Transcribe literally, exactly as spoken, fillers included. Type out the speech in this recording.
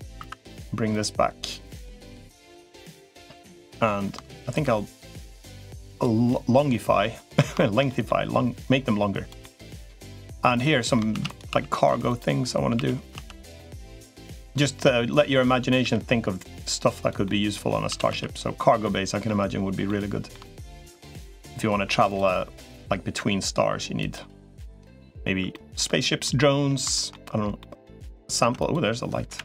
bring this back. And I think I'll longify, lengthify, long, make them longer. And here are some like cargo things I want to do. Just to let your imagination think of stuff that could be useful on a starship. So cargo base, I can imagine, would be really good. If you want to travel uh, like between stars, you need maybe spaceships, drones, I don't know, sample. Oh, there's a light.